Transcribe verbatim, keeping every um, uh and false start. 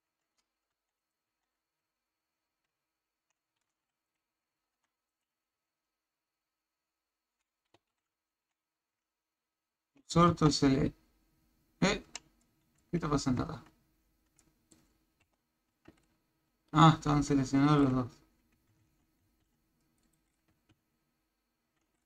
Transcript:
Sorto se le... Eh, ¿qué está pasando acá? Ah, estaban seleccionados los dos.